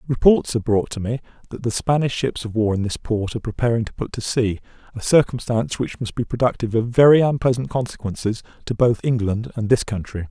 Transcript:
Reports are brought to me that the Spanish ships of war in this port are preparing to put to sea, a circumstance which must be productive of very unpleasant consequences to both England and this country.